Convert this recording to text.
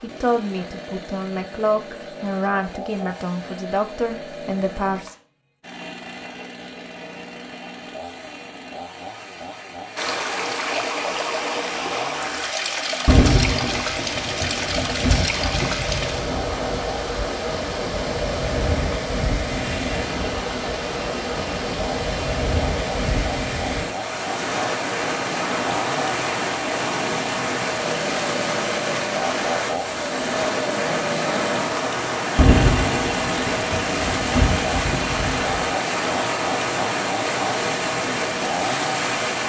He told me to put on my cloak and run to Kinnaton for the doctor and the purse.